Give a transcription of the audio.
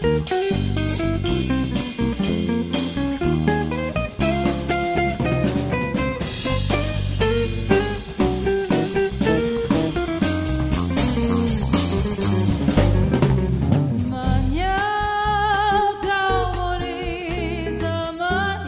(no speech)